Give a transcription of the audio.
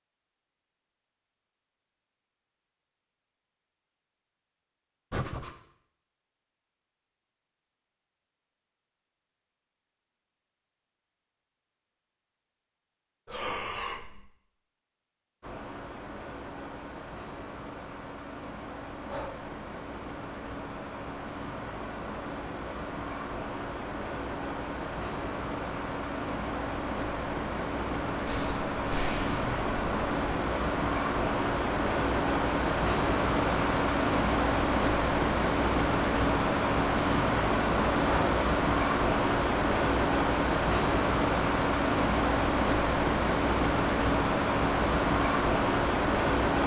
(no speech)